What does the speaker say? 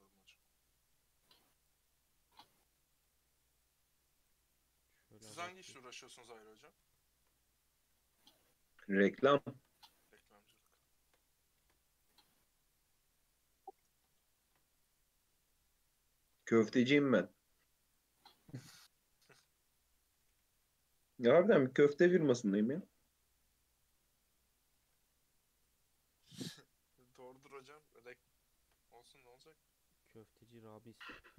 much. Siz hangi işle uğraşıyorsunuz Ayrı hocam? Reklam. Reklamcılık. Köfteciyim ben. Ya harbiden bir köfte firmasındayım ya. Doğrudur hocam. Olsun, ne olacak? Köfteci Rabiz.